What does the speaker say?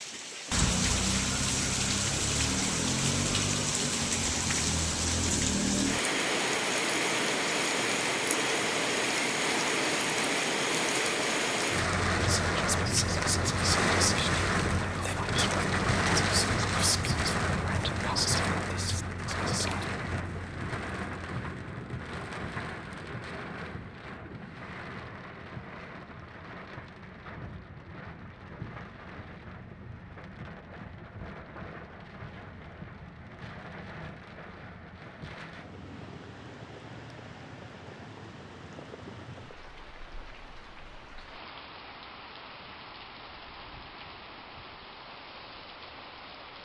(no speech)